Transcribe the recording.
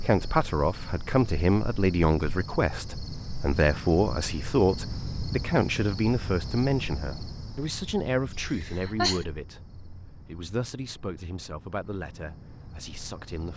Count Pateroff had come to him at Lady Ongar's request, and therefore, as he thought, the count should have been the first to mention her. There was such an air of truth in every word of it. It was thus that he spoke to himself about the letter as he sucked in the